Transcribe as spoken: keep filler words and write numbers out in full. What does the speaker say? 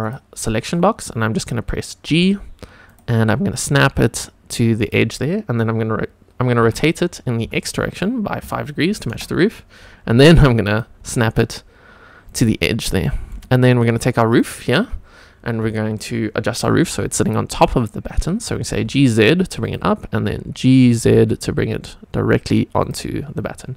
selection box, and I'm just going to press G, and I'm going to snap it to the edge there, and then I'm going to I'm going to rotate it in the X direction by five degrees to match the roof, and then I'm going to snap it to the edge there. And then we're going to take our roof here, and we're going to adjust our roof so it's sitting on top of the batten. So we say G Z to bring it up, and then G Z to bring it directly onto the batten.